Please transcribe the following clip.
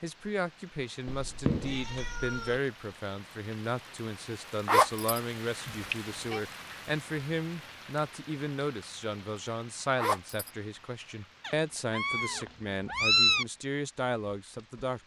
His preoccupation must indeed have been very profound for him not to insist on this alarming rescue through the sewer, and for him not to even notice Jean Valjean's silence after his question. The bad sign for the sick man are these mysterious dialogues of the doctor.